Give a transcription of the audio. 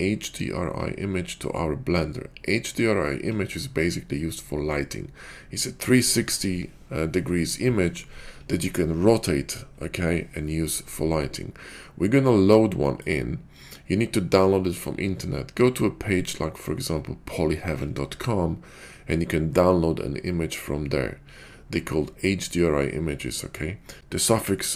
HDRI image to our Blender. HDRI image is basically used for lighting. It's a 360 degrees image that you can rotate, okay, and use for lighting. We're gonna load one in. You need to download it from internet. Go to a page like, for example, polyheaven.com, and you can download an image from there. They're called HDRI images, okay? The suffix